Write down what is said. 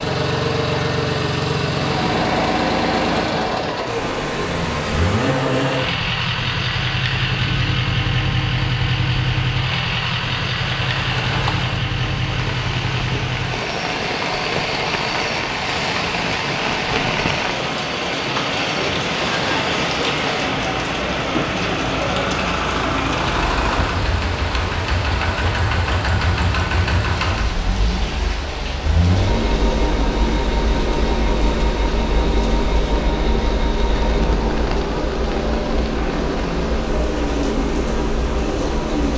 (no speech)